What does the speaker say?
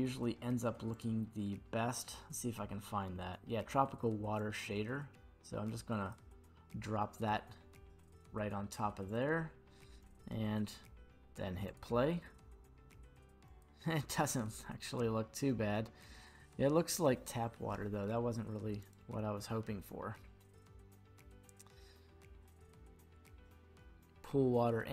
usually ends up looking the best. Let's see if I can find that. Yeah, tropical water shader. So I'm just gonna drop that right on top of there and then hit play. It doesn't actually look too bad. It looks like tap water though. That wasn't really what I was hoping for. Pool water